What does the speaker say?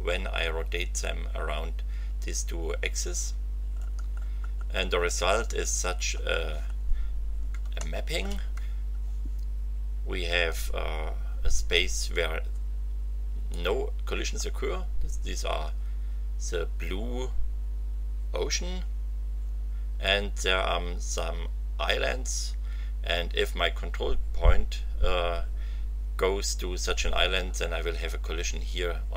when I rotate them around these two axes. And the result is such a mapping. We have a space where no collisions occur. These are the blue ocean, and there are some islands, and if my control point goes to such an island, then I will have a collision here